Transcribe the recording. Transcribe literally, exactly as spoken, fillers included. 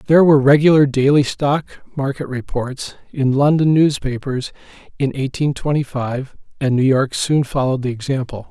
There were regular daily stock market reports in London newspapers in eighteen twenty-five, and New York soon followed the example.